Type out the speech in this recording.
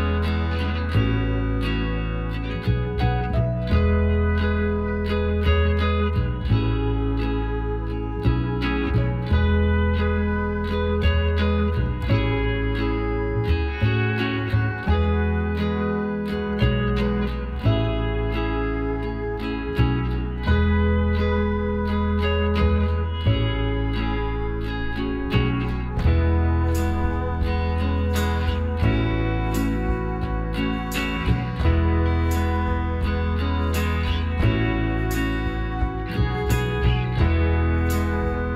(no speech)